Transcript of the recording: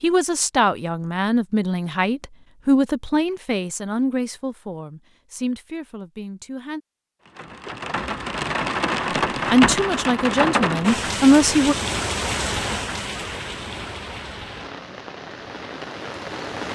He was a stout young man of middling height, who with a plain face and ungraceful form seemed fearful of being too handsome and too much like a gentleman unless he were...